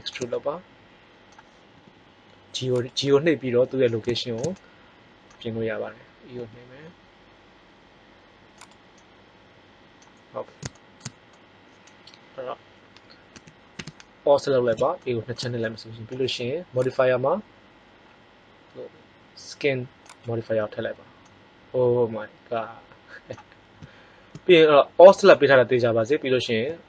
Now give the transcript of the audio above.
extrude လုပ်ပါ G ကိုနှိပ်ပြီးတော့သူ့ရဲ့ location ကိုပြင်လို့ရပါတယ် E ကိုနှိပ်မယ်ဟုတ်အဲ့တော့ all select လိုက်ပါ A ကိုနှစ်ချက်နဲ့လိုက်မယ်ဆိုရင်ပြီးလို့ရှိရင် modifier မှာ skin modifier ထည့်လိုက်ပါ oh my god ပြီးတော့ all select ပေးထားတာသိကြပါစေပြီးလို့ရှိရင်